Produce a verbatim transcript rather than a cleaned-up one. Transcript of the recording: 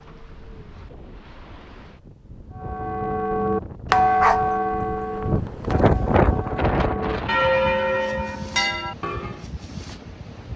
(no speech)